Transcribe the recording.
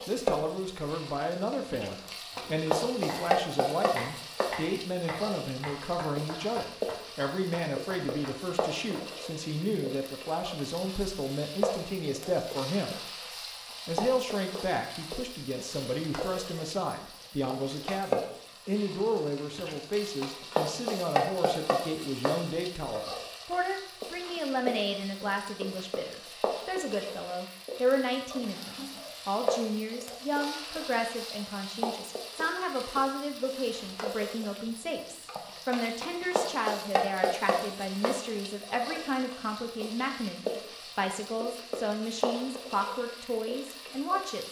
This television was covered by another fan, and in so many flashes of lightning, the 8 men in front of him were covering each other, every man afraid to be the first to shoot, since he knew that the flash of his own pistol meant instantaneous death for him. As Hale shrank back, he pushed against somebody who thrust him aside. Beyond was a cabin. In the doorway were several faces, and sitting on a horse at the gate was young Dave Tolliver. Porter, bring me a lemonade and a glass of English bitter. There's a good fellow. There were 19 of them. All juniors, young, progressive, and conscientious. Some have a positive vocation for breaking open safes. From their tenderest childhood, they are attracted by the mysteries of every kind of complicated mechanism. Bicycles, sewing machines, clockwork toys, and watches.